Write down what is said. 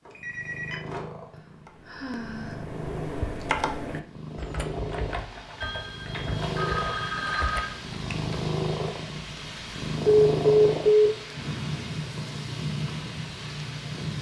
(no speech)